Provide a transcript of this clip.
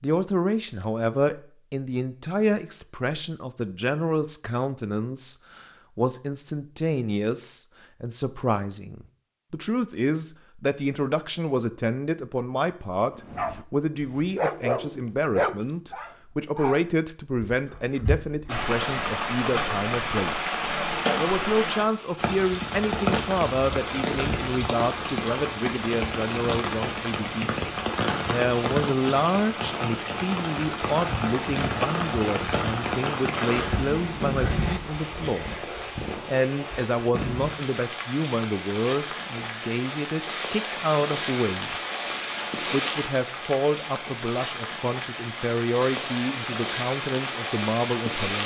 The alteration, however, in the entire expression of the general's countenance was instantaneous and surprising. The truth is that the introduction was attended upon my part with a degree of anxious embarrassment, which operated to prevent any definite impressions of either time or place. There was no chance of hearing anything further that evening in regard to Brevet Brigadier General John A. Deceased. There was a large and exceedingly odd-looking bundle of something which lay close by my feet on the floor, and as I was not in the best humor in the world, I gave it a kick out of the way, which would have called up a blush of conscious inferiority into the countenance of the marble Apollo.